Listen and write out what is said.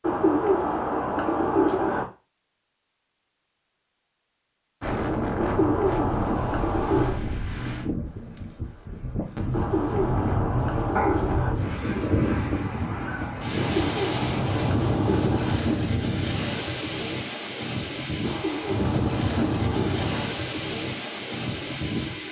(no speech)